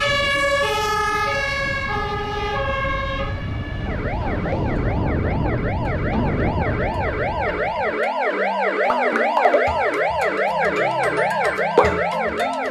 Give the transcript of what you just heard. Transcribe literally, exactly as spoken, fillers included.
(no speech)